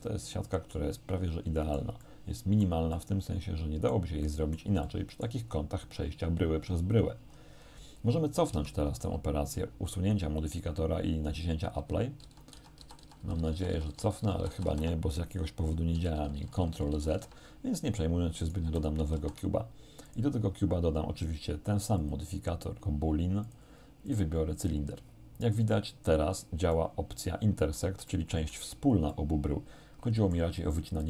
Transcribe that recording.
To jest siatka, która jest prawie że idealna. Jest minimalna w tym sensie, że nie dałoby się jej zrobić inaczej przy takich kątach przejścia bryły przez bryłę. Możemy cofnąć teraz tę operację usunięcia modyfikatora i naciśnięcia Apply. Mam nadzieję, że cofnę, ale chyba nie, bo z jakiegoś powodu nie działa mi Ctrl Z, więc nie przejmując się zbytnio dodam nowego cube'a. I do tego cube'a dodam oczywiście ten sam modyfikator, tylko boolean, i wybiorę cylinder. Jak widać teraz działa opcja intersect, czyli część wspólna obu brył. Chodziło mi raczej o wycinanie